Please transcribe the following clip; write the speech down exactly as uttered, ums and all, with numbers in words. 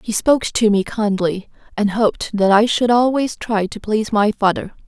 He spoke to me kindly, and hoped that I should always try to please my father.